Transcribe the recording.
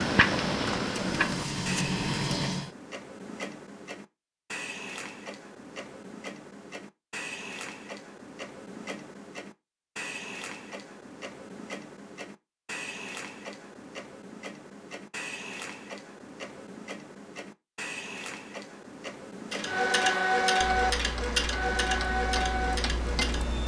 (no speech)